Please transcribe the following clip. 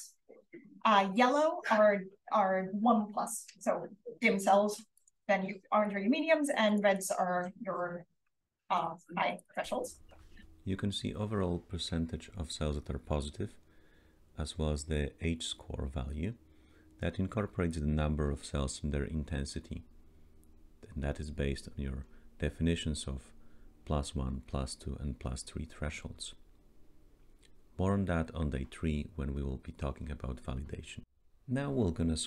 Yellow are 1+, so dim cells. Then orange are your mediums, and reds are your high thresholds. You can see overall percentage of cells that are positive, as well as the H-score value that incorporates the number of cells and their intensity. And that is based on your definitions of +1, +2, and +3 thresholds. More on that on day 3 when we will be talking about validation. Now we're going to